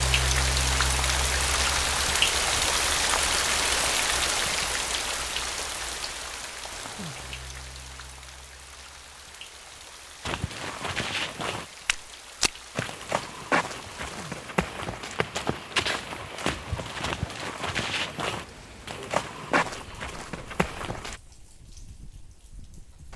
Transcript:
(no speech)